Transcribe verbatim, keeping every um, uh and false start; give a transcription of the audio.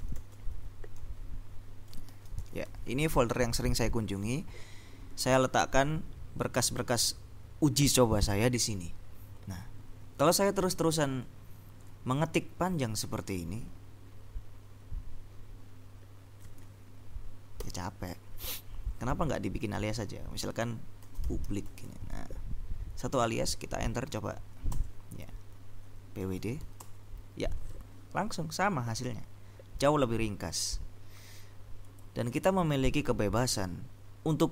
Ya, ini folder yang sering saya kunjungi. Saya letakkan berkas-berkas uji coba saya di sini. Nah, kalau saya terus-terusan mengetik panjang seperti ini, ya capek. Kenapa nggak dibikin alias saja? Misalkan publik. Nah, satu alias kita enter coba. Ya, P W D. Ya, langsung sama hasilnya. Jauh lebih ringkas. Dan kita memiliki kebebasan untuk